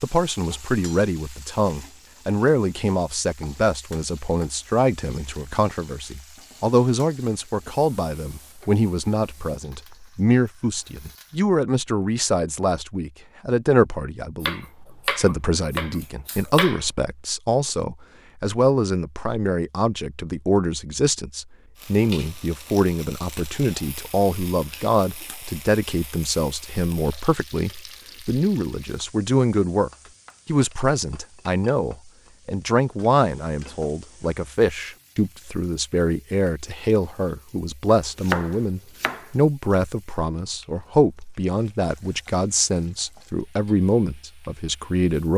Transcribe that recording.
The parson was pretty ready with the tongue, and rarely came off second best when his opponents dragged him into a controversy, although his arguments were called by them, when he was not present, mere fustian. "You were at Mr. Reeside's last week, at a dinner party, I believe," said the presiding deacon. "In other respects, also, as well as in the primary object of the order's existence, namely the affording of an opportunity to all who loved God to dedicate themselves to Him more perfectly, the new religious were doing good work. He was present, I know, and drank wine, I am told, like a fish, stooped through this very air to hail her who was blessed among women. No breath of promise or hope beyond that which God sends through every moment of His created role.